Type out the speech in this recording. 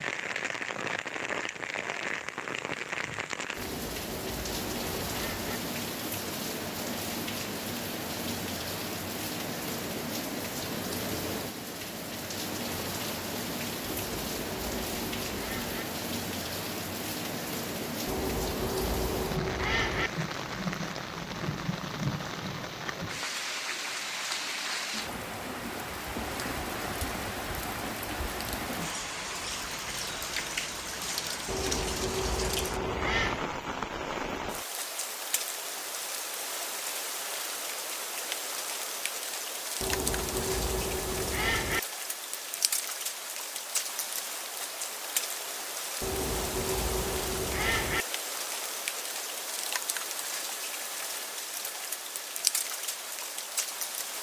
(no speech)